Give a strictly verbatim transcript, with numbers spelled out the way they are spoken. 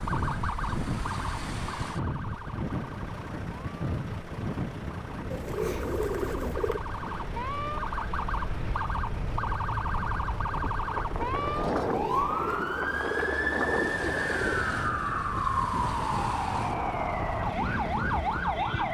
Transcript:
(no speech)